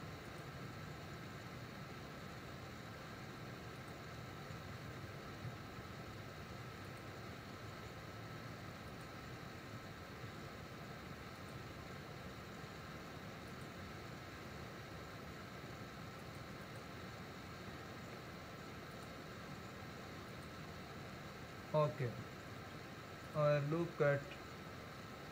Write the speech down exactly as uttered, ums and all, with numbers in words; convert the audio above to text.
Okay, uh, look at